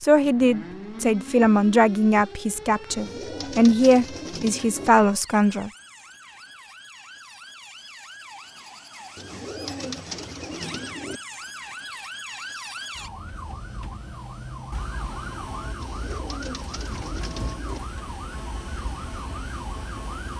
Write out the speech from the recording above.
"So he did," said Philemon, dragging up his captive, "and here is his fellow scoundrel."